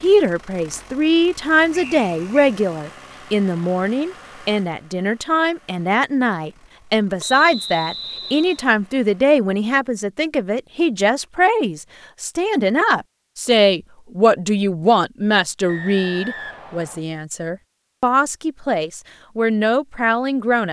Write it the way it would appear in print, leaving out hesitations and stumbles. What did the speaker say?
Peter prays 3 times a day regular, in the morning and at dinner time and at night. And besides that, any time through the day when he happens to think of it, he just prays, standing up. "Say, what do you want, Master Reed?" was the answer. Bosky place where no prowling grown-up